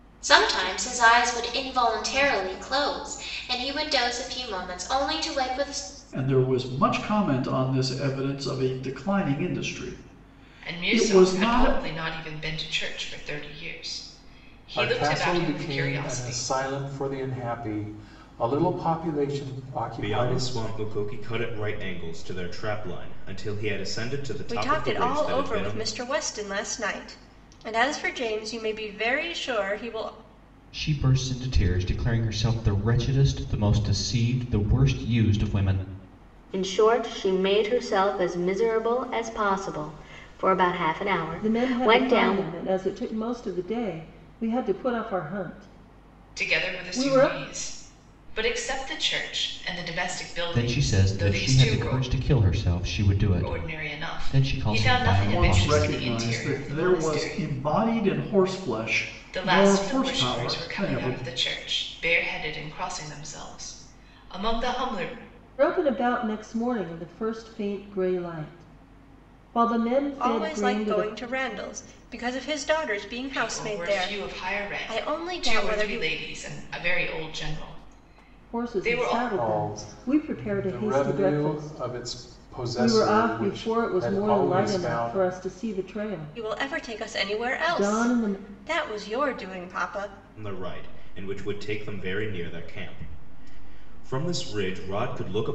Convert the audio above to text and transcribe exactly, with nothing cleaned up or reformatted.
Sometimes his eyes would involuntarily close, and he would doze a few moments, only to wake with... And there was much comment on this evidence of a declining industry. And Musso had not probably a... not even been to church for thirty years. He Our looked about him with curiosity. An asylum for the unhappy. A little population occupied... Beyond the swamp, Mukoki cut at right angles to their trap line until he had ascended to the top of the ridge. We talked it all over with Mister Weston last night. And as for James, you may be very sure he will... She bursts into tears, declaring herself the wretchedest, the most deceived, the worst used of women. In short, she made herself as miserable as possible for about half an hour. The men had went down, and as it took most of the day, we had to put off our hunt. Together with the we Sudanese. But except the church and the domestic buildings, then she says that if she had the courage to kill herself, she would do it. Ordinary enough. Then she calls he found nothing of interest in the interior that there was embodied in horseflesh. The last of the worshippers were coming out of the church, bareheaded and crossing themselves. Among the humbler... Up and about next morning in the first faint gray light. While the men fed always liked going to Randall's because of his daughters being housemaid there. A few of higher rank, I only doubt whether three ladies and a very old general. Horses they and saddlebags. We prepared a hasty breakfast. Of its we were off before it was more than light enough for us to see the trail. You will ever take us anywhere else? Dawn and the... That was your doing, Papa. On the right, and which would take them very near their camp. From this ridge, Rod could look